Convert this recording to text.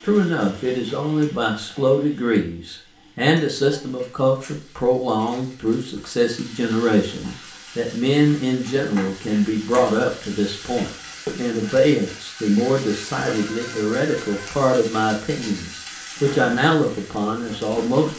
True enough, it is only by slow degrees and a system of culture prolonged through successive generations that men in general can be brought up to this point. In abeyance, the more decidedly heretical part of my opinions, which I now look upon as almost